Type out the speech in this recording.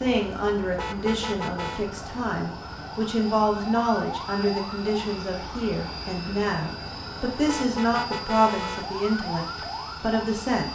thing under a condition of a fixed time, which involves knowledge under the conditions of here and now. But this is not the province of the intellect, but of the sense.